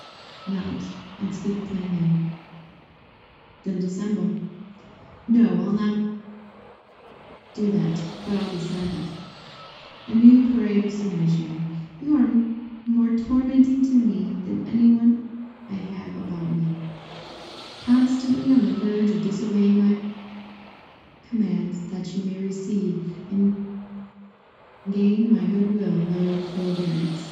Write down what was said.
Knock and speak my name. Then dissemble. No, I'll not do that, but I'll be silent. A new parade of submission. You are more tormenting to me than anyone I have about me. Constantly on the verge of disobeying my commands that you may receive and gain my goodwill by your forbearance.